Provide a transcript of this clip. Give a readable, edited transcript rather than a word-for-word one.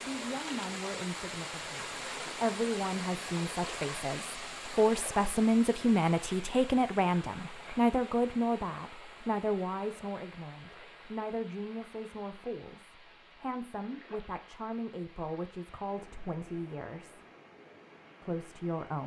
These young men were insignificant. Everyone has seen such faces. 4 specimens of humanity taken at random, neither good nor bad, neither wise nor ignorant, neither geniuses nor fools. Handsome, with that charming April which is called 20 years. Close to your own.